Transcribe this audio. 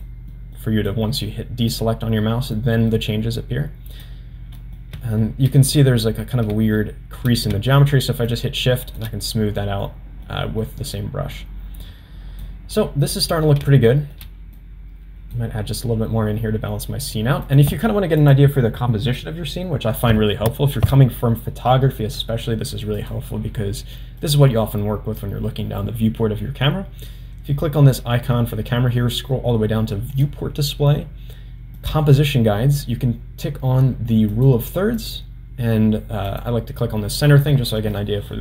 for you to, once you hit deselect on your mouse, then the changes appear. And you can see there's like a kind of a weird crease in the geometry, so if I just hit shift, I can smooth that out with the same brush. So this is starting to look pretty good. I might add just a little bit more in here to balance my scene out. And if you kind of want to get an idea for the composition of your scene, which I find really helpful, if you're coming from photography especially, this is really helpful because this is what you often work with when you're looking down the viewport of your camera. If you click on this icon for the camera here, scroll all the way down to viewport display, composition guides, you can tick on the rule of thirds, and I like to click on the center thing just so I get an idea for